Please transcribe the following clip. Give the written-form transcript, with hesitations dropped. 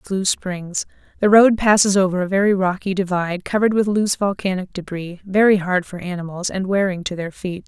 Blue Springs. The road passes over a very rocky divide covered with loose volcanic debris, very hard for animals and wearing to their feet.